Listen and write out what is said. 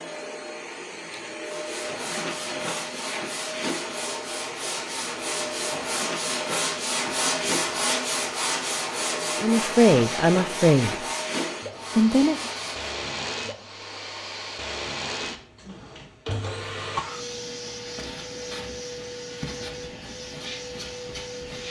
I'm afraid. And then